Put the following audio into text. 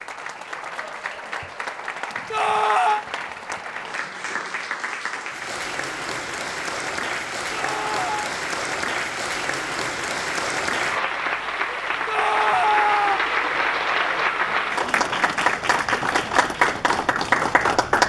(no speech)